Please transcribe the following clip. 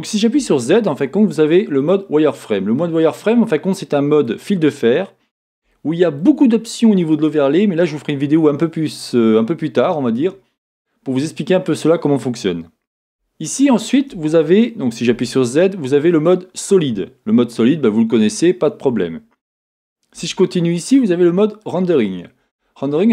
Si j'appuie sur Z, en fin de compte, vous avez le mode wireframe. Le mode wireframe, en fin de compte, c'est un mode fil de fer où il y a beaucoup d'options au niveau de l'overlay, mais là, je vous ferai une vidéo un peu plus tard, on va dire, pour vous expliquer un peu cela, comment fonctionne. Ici, ensuite, vous avez, donc si j'appuie sur Z, vous avez le mode solide. Le mode solide, vous le connaissez, pas de problème. Si je continue ici, vous avez le mode rendering. Rendering,